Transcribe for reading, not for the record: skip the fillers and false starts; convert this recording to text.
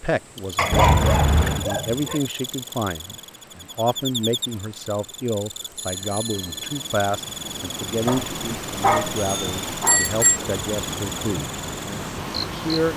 Peck was a woman, eating everything she could find, and often making herself ill by gobbling too fast and forgetting to eat enough rather to help digest her food. Here